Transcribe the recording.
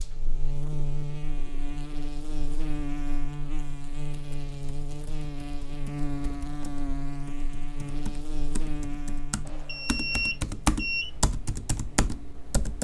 (no speech)